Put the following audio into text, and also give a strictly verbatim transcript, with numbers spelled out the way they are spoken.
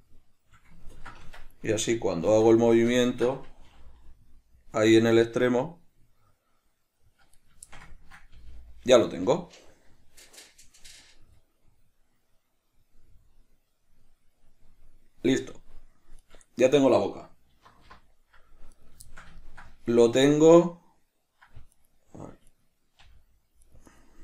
Y así cuando hago el movimiento, ahí en el extremo, ya lo tengo. Listo. Ya tengo la boca. Lo tengo